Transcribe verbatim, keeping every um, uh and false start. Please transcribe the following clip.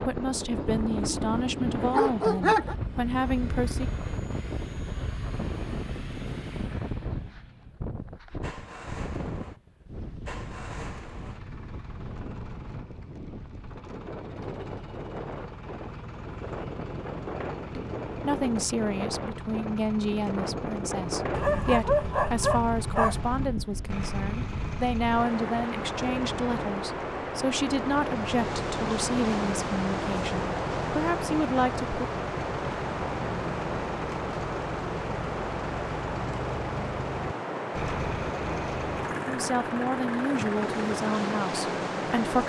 What must have been the astonishment of all, then, when having proceeded... Nothing serious between Genji and this princess. Yet, as far as correspondence was concerned, they now and then exchanged letters, so she did not object to receiving this communication. Perhaps you would like to put... himself more than usual to his own house, and for